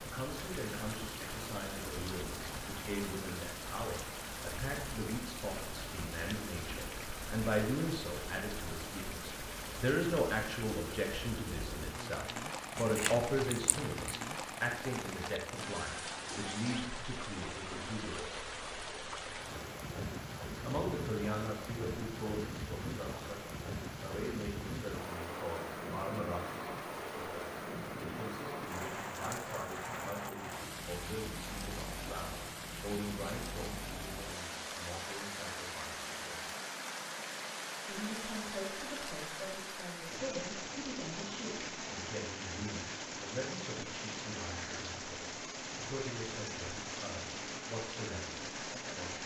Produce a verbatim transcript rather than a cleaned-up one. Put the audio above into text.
confident enough to exercise the will to give women that power, attack the weak spots in man's nature, and by doing so add it to his feelings. There is no actual objection to this in itself, for it offers a stimulus, acting in the depth of life, which leads to creative exuberance. Among the Kalyana theory spoken about a way making ceremony called Marmarati, it consists of by-product countries or buildings seated on the ground, holding rice from and offering sacrifice. When you come close to the place where the stone is hidden, you begin to shoot. Again, you move, and let each of the shoots in line. Putting it as a color, what's the